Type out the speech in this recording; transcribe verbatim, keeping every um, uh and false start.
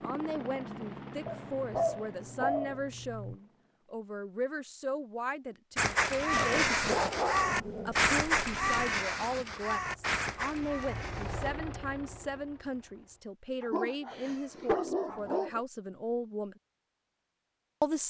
On they went through thick forests where the sun never shone, over a river so wide that it took a whole day to cross, up hills whose sides were all of glass. On they went through seven times seven countries, till Peter reined in his horse before the house of an old woman. All the